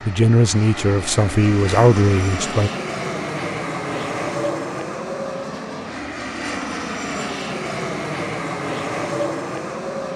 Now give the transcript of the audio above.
The generous nature of Safi was outraged by